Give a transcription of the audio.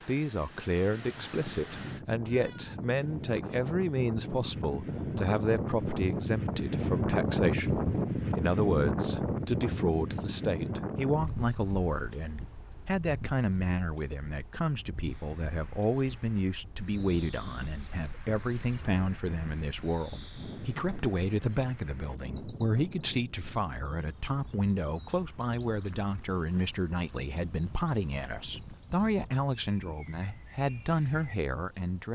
These are clear and explicit, and yet men take every means possible to have their property exempted from taxation. In other words, to defraud the state. He walked like a lord and had that kind of manner with him that comes to people that have always been used to be waited on and have everything found for them in this world. He crept away to the back of the building, where he could see to fire at a top window close by where the doctor and Mr. Knightley had been potting at us. Darya Alexandrovna had done her hair and dressed